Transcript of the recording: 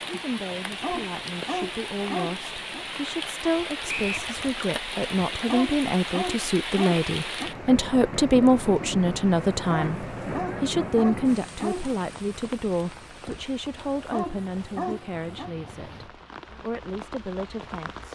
Even though his politeness should be all lost, he should still express his regret at not having been able to suit the lady, and hope to be more fortunate another time. He should then conduct her politely to the door, which he should hold open until her carriage leaves it, or at least a billet of thanks.